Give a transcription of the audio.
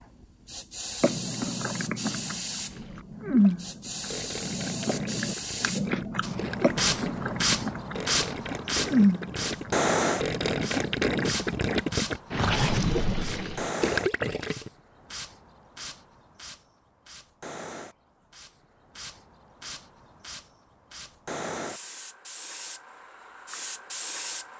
(no speech)